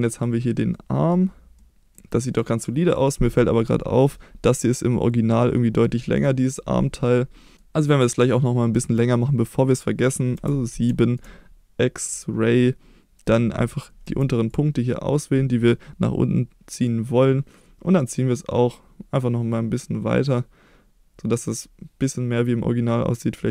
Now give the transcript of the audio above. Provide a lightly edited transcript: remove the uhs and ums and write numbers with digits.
Jetzt haben wir hier den Arm. Das sieht doch ganz solide aus. Mir fällt aber gerade auf, das hier ist im Original irgendwie deutlich länger, dieses Armteil. Also werden wir es gleich auch nochmal ein bisschen länger machen, bevor wir es vergessen. Also 7, X-Ray. Dann einfach die unteren Punkte hier auswählen, die wir nach unten ziehen wollen. Und dann ziehen wir es auch einfach noch mal ein bisschen weiter, sodass es ein bisschen mehr wie im Original aussieht. Vielleicht